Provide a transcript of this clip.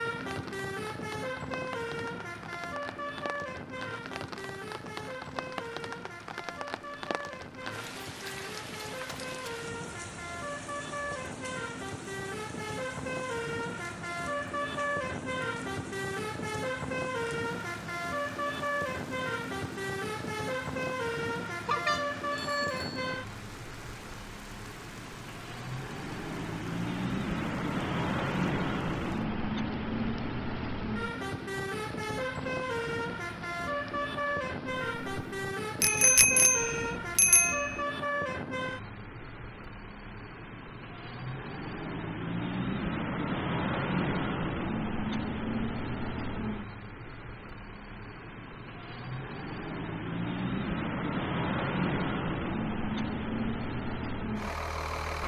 (no speech)